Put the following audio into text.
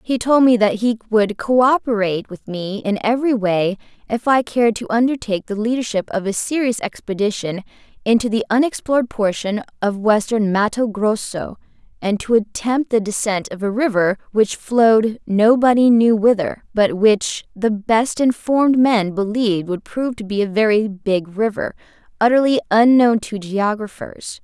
He told me that he would cooperate with me in every way if I cared to undertake the leadership of a serious expedition into the unexplored portion of western Mato Grosso and to attempt the descent of a river which flowed nobody knew whither, but which the best informed men believed would prove to be a very big river, utterly unknown to geographers.